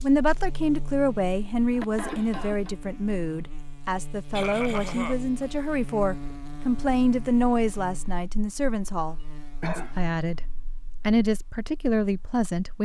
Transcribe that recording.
When the butler came to clear away, Henry was in a very different mood. Asked the fellow what he was in such a hurry for. Complained of the noise last night in the servants' hall. I added, and it is particularly pleasant